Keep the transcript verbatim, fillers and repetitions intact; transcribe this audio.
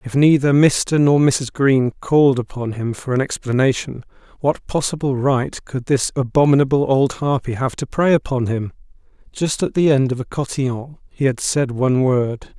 If neither Mister nor Missus Green called upon him for an explanation, what possible right could this abominable old harpy have to prey upon him? Just at the end of a cotillon he had said one word,